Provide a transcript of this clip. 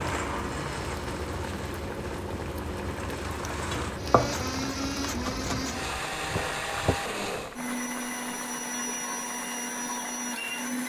(no speech)